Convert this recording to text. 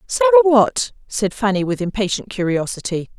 "Sarah what?" said Fanny with impatient curiosity.